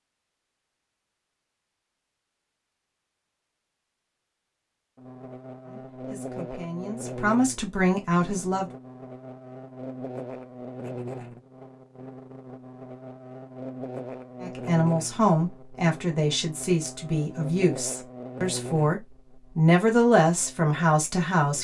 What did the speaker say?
His companions promised to bring out his loved one. Animals home after they should cease to be of use. Verse 4, nevertheless, from house to house